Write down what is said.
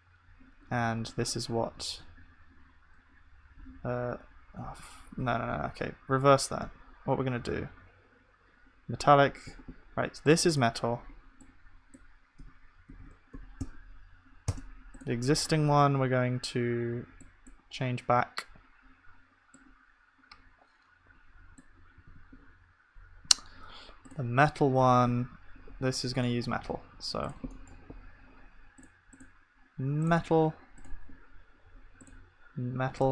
And this is what... no, okay, reverse that. What we're going to do. Metallic, right, this is metal. The existing one we're going to change back. The metal one, this is going to use metal, so metal, metal.